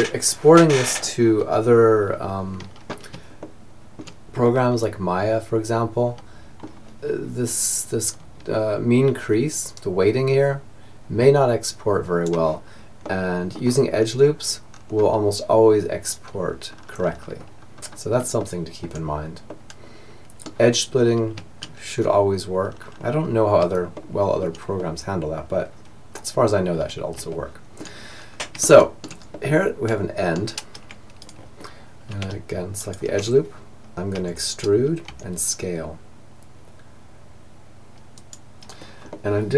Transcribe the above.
exporting this to other programs like Maya, for example, this mean crease, the weighting here, may not export very well, and using edge loops will almost always export correctly. So that's something to keep in mind. Edge splitting should always work. I don't know how other programs handle that, but as far as I know, that should also work. So here we have an end. And again, select the edge loop. I'm going to extrude and scale. And I'm